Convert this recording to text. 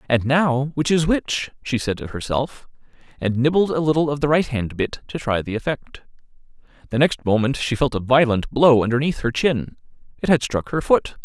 "And now, which is which?" she said to herself, and nibbled a little of the right-hand bit to try the effect. The next moment she felt a violent blow underneath her chin. It had struck her foot.